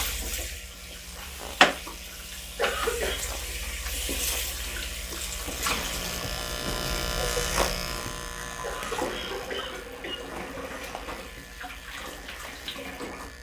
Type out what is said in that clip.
(no speech)